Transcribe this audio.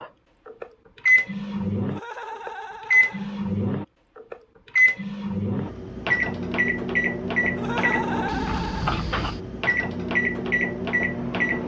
(no speech)